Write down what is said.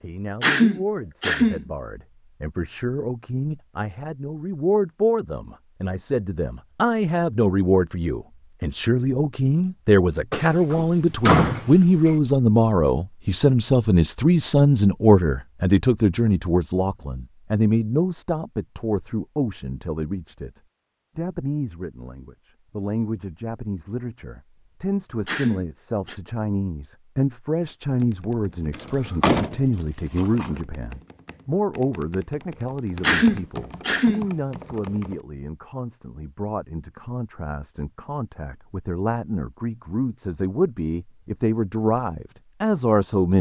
"Pay now the reward," said the head bard. "And for sure, O king, I had no reward for them. And I said to them, 'I have no reward for you.' And surely, O king, there was a caterwauling between them. When he rose on the morrow, he set himself and his 3 sons in order, and they took their journey towards Lochlin, and they made no stop but tore through ocean till they reached it." Japanese written language, the language of Japanese literature, tends to assimilate itself to Chinese, and fresh Chinese words and expressions are continually taking root in Japan. Moreover, the technicalities of these people, being not so immediately and constantly brought into contrast and contact with their Latin or Greek roots as they would be if they were derived, as are so many